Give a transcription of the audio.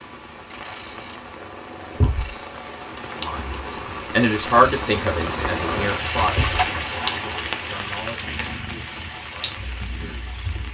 And it is hard to think of it as a mere product.